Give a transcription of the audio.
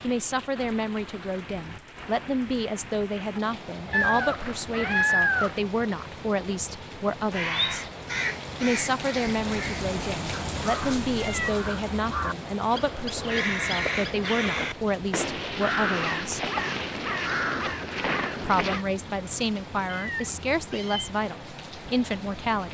He may suffer their memory to grow dim. Let them be as though they had not been, and all but persuade himself that they were not, or at least were otherwise. He may suffer their memory to grow dim. Let them be as though they had not been, and all but persuade himself that they were not, or at least were otherwise. Problem raised by the same inquirer is scarcely less vital. Infant mortality.